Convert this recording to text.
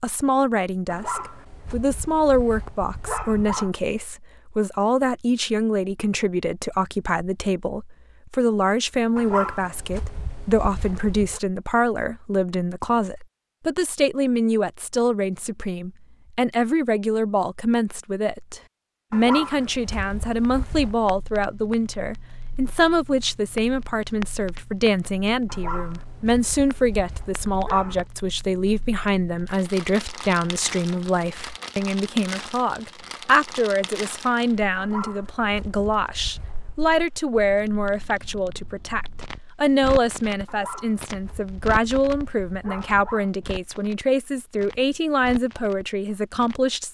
A small writing desk, with a smaller workbox or knitting case, was all that each young lady contributed to occupy the table, for the large family work basket, though often produced in the parlor, lived in the closet. But the stately minuet still reigned supreme, and every regular ball commenced with it. Many country towns had a monthly ball throughout the winter, in some of which the same apartment served for dancing and tea-room. Men soon forget the small objects which they leave behind them as they drift down the stream of life, and became a clog. Afterwards it was fined down into the pliant galoche, lighter to wear and more effectual to protect, a no less manifest instance of gradual improvement than Cowper indicates when he traces through 80 lines of poetry his accomplished